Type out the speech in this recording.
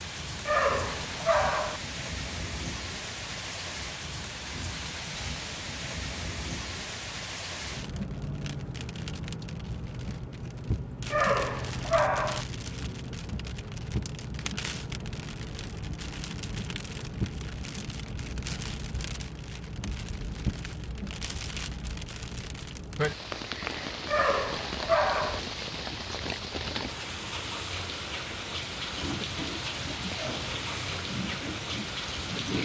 Good.